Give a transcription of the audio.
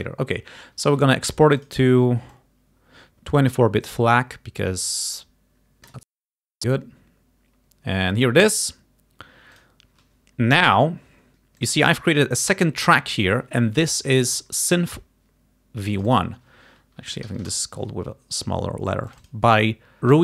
Okay, so we're gonna export it to 24-bit FLAC because that's good. And here it is. Now, you see I've created a second track here, and this is Synth V1. Actually, I think this is called with a smaller letter, by Rui